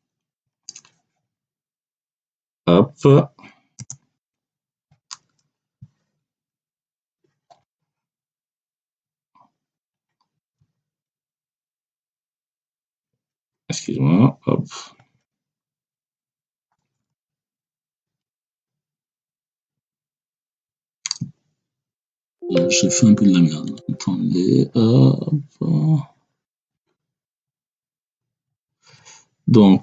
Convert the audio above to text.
of شفنا bilemiyorum. Donc